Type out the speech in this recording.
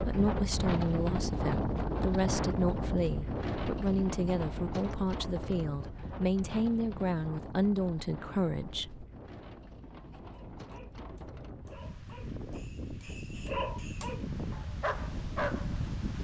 But notwithstanding the loss of him, the rest did not flee, but running together from all parts of the field, maintained their ground with undaunted courage.